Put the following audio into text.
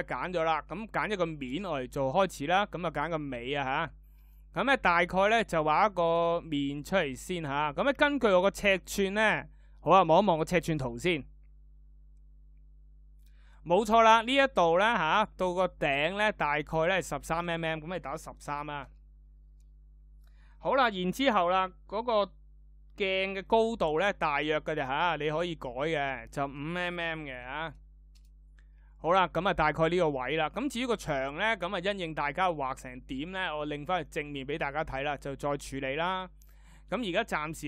揀咗啦，咁揀一個面我嚟做開始啦，咁啊揀個尾啊吓，咁咧大概咧就畫一個面出嚟先吓，咁咧根據我個尺寸咧，好啊，望一望個尺寸圖先，冇錯啦，呢一度咧吓到個頂咧大概咧13 mm， 咁你打13啦。好啦，然之後啦，嗰個鏡嘅高度咧大約嘅啫吓，你可以改嘅，就5 mm 嘅吓。好啦，咁啊大概呢個位啦。咁至於個牆咧，咁啊因應大家畫成點咧，我擰翻去正面俾大家睇啦，就再處理啦。咁而家暫時